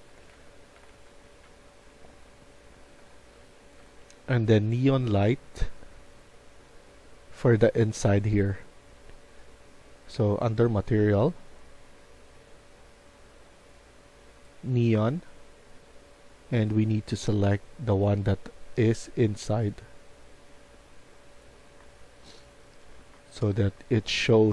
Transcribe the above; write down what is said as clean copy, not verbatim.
And then neon light for the inside here. So under material, neon, and we need to select the one that is inside so that it shows